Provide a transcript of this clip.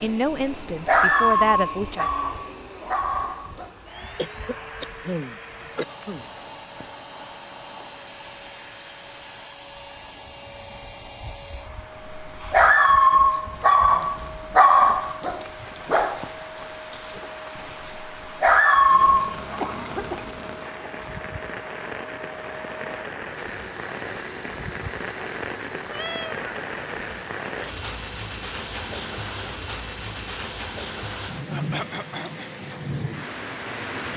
in no instance before that of Wuchang.